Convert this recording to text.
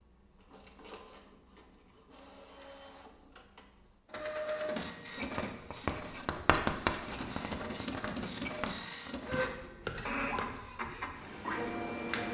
(no speech)